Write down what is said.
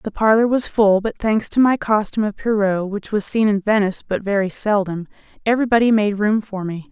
The parlor was full, but thanks to my costume of Pierrot, which was seen in Venice but very seldom, everybody made room for me.